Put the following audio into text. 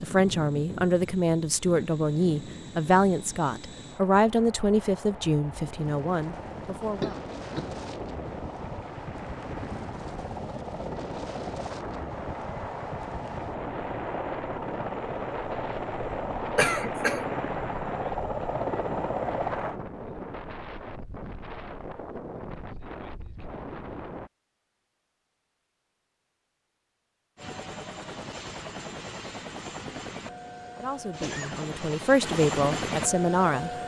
The French army, under the command of Stuart d'Aubigny, a valiant Scot, arrived on the 25th of June, 1501, before also beaten on the 21st of April at Seminara,